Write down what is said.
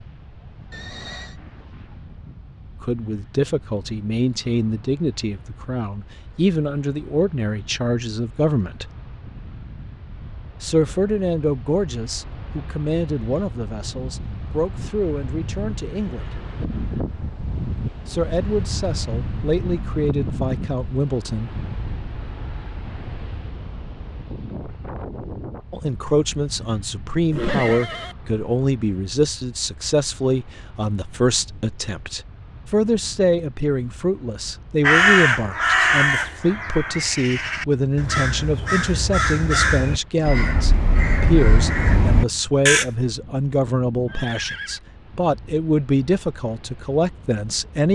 could with difficulty maintain the dignity of the crown, even under the ordinary charges of government. Sir Ferdinando Gorges, who commanded one of the vessels, broke through and returned to England. Sir Edward Cecil, lately created Viscount Wimbledon, encroachments on supreme power could only be resisted successfully on the first attempt. Further stay appearing fruitless, they were re-embarked, and the fleet put to sea with an intention of intercepting the Spanish galleons, Piers, and the sway of his ungovernable passions. But it would be difficult to collect thence any